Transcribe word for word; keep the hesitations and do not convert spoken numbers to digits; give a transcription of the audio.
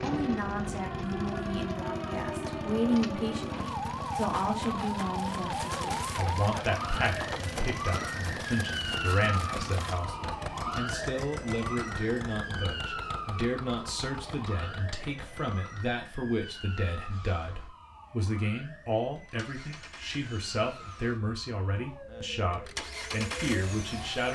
only non-Zach movie and broadcast, waiting patiently till all should be known as I want that packet picked up from the clinching veranda, said Housework. And still Leverett dared not budge, dared not search the dead and take from it that for which the dead had died. Was the game, all, everything, she herself at their mercy already? Shock and fear which had shadowed